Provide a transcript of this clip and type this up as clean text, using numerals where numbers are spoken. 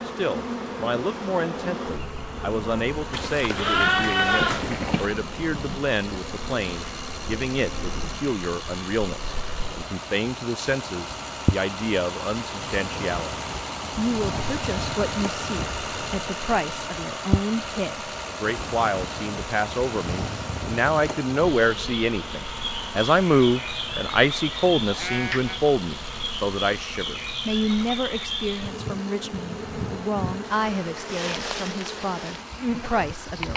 Still, when I looked more intently, I was unable to say that it was really mist, for it appeared to blend with the plane, giving it a peculiar unrealness, and conveying to the senses the idea of unsubstantiality. You will purchase what you seek at the price of your own head. A great while seemed to pass over me, and now I could nowhere see anything. As I moved, an icy coldness seemed to enfold me, so that I shivered. May you never experience from Richmond the wrong I have experienced from his father, the price of your